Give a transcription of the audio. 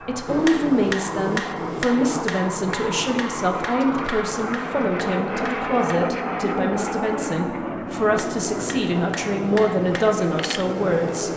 It only remains, then, for Mr. Benson to assure himself I am the person who followed him to the closet haunted by Mr. Benson, for us to succeed in uttering more than a dozen or so words.